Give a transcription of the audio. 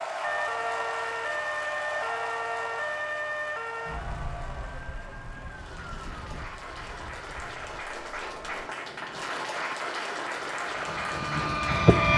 (no speech)